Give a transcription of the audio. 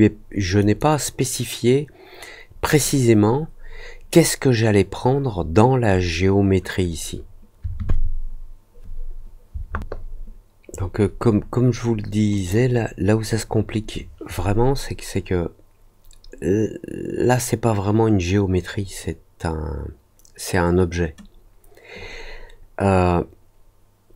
Je n'ai pas spécifié précisément qu'est-ce que j'allais prendre dans la géométrie ici. Donc comme je vous le disais, là où ça se complique vraiment, c'est que là c'est pas vraiment une géométrie, c'est un objet.